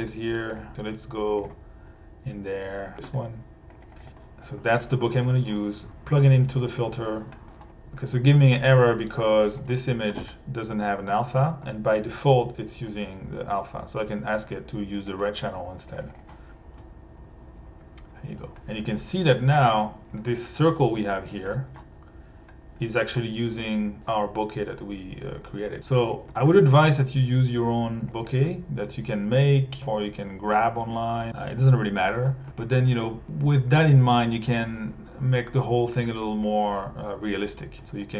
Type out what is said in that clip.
is here, so let's go in there, this one. So that's the bokeh I'm going to use. Plug it into the filter. Okay, so give me an error because this image doesn't have an alpha, and by default it's using the alpha. So I can ask it to use the red channel instead. There you go. And you can see that now this circle we have here is actually using our bokeh that we created. So I would advise that you use your own bokeh that you can make or you can grab online. It doesn't really matter. But then, you know, with that in mind, you can make the whole thing a little more realistic. So you can